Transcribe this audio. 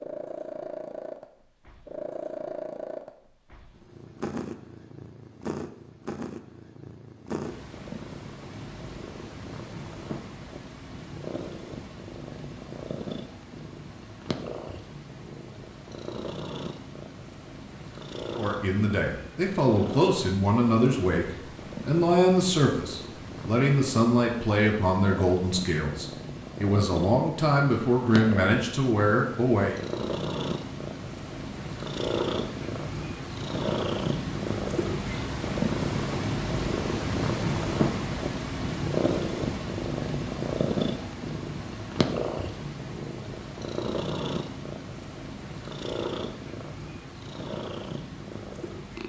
In the day. They follow close in one another's wake, and lie on the surface, letting the sunlight play upon their golden scales. It was a long time before Grim managed to wear away.